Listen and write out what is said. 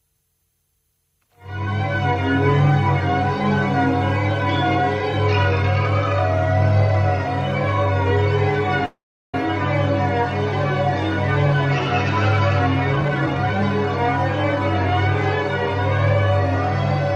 (no speech)